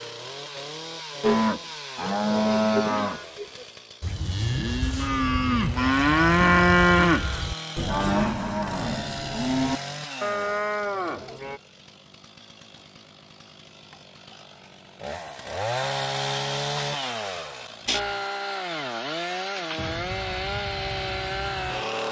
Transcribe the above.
(no speech)